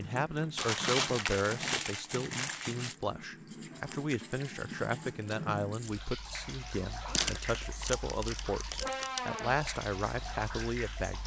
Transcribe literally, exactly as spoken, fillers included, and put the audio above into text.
Inhabitants are so barbarous that they still eat human flesh. After we had finished our traffic in that island we put to sea again, and touched at several other ports. At last I arrived happily at Bagdad.